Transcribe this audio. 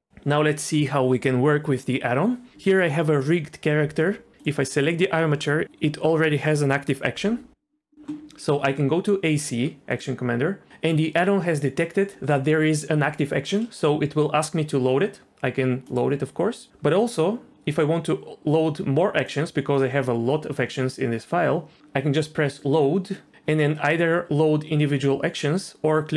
Now let's see how we can work with the add-on. Here I have a rigged character. If I select the armature, it already has an active action. So I can go to AC, Action Commander, and the add-on has detected that there is an active action, so it will ask me to load it. I can load it, of course. But also, if I want to load more actions, because I have a lot of actions in this file, I can just press load, and then either load individual actions or click